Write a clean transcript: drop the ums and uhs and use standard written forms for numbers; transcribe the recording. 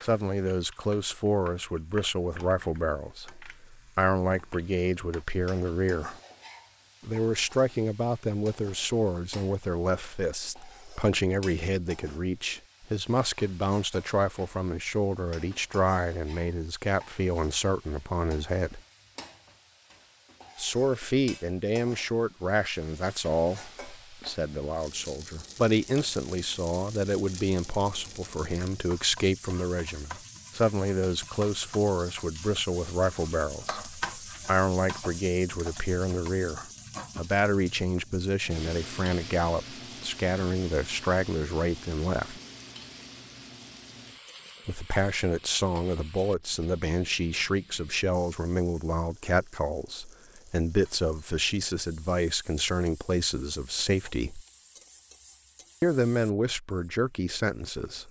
Suddenly those close forests would bristle with rifle barrels. Iron-like brigades would appear in the rear. They were striking about them with their swords and with their left fists, punching every head they could reach. His musket bounced a trifle from his shoulder at each stride and made his cap feel uncertain upon his head. "Sore feet and damn short rations, that's all," said the loud soldier. But he instantly saw that it would be impossible for him to escape from the regiment. Suddenly those close forests would bristle with rifle barrels. Iron-like brigades would appear in the rear. A battery changed position at a frantic gallop, scattering the stragglers right and left. With the passionate song of the bullets and the banshee shrieks of shells were mingled loud catcalls and bits of facetious advice concerning places of safety. Here the men whispered jerky sentences,